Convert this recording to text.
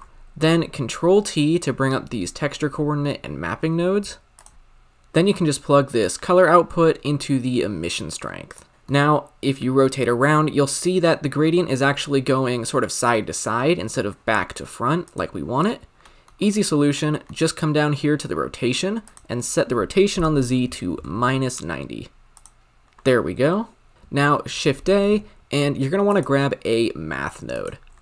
Then Control-T to bring up these texture coordinate and mapping nodes. Then you can just plug this color output into the emission strength. Now, if you rotate around, you'll see that the gradient is actually going sort of side to side instead of back to front like we want it. Easy solution, just come down here to the rotation and set the rotation on the Z to -90. There we go. Now Shift-A, and you're going to want to grab a math node.